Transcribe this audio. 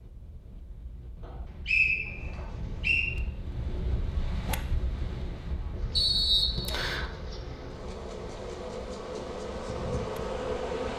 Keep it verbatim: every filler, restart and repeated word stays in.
(no speech)